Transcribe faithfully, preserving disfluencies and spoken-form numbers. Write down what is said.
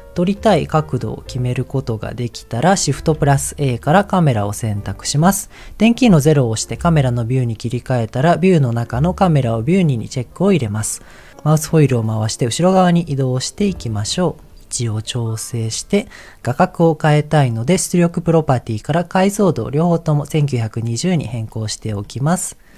撮りたい角度を決めることができたら、シフトプラス エー からカメラを選択します。点キーのゼロを押してカメラのビューに切り替えたら、ビューの中のカメラをビューににチェックを入れます。マウスホイールを回して後ろ側に移動していきましょう。位置を調整して、画角を変えたいので、出力プロパティから解像度を両方ともせんきゅうひゃくにじゅうに変更しておきます。